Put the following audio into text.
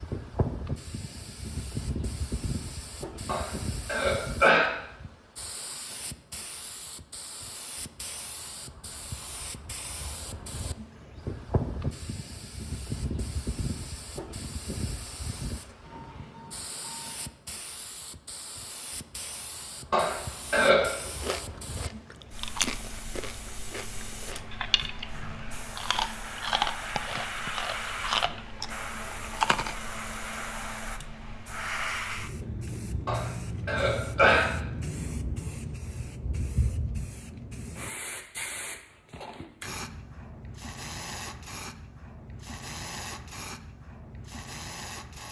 (no speech)